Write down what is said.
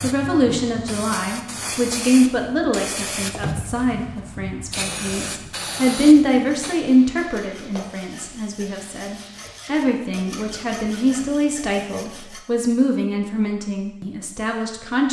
The Revolution of July, which gained but little acceptance outside of France by kings, had been diversely interpreted in France, as we have said. Everything which had been hastily stifled was moving and fermenting. The established conscience